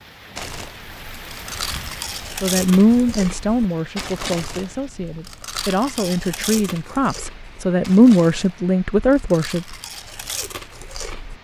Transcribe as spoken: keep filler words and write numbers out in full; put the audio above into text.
so that moon and stone worship were closely associated. It also entered trees and crops, so that moon worship linked with earth worship.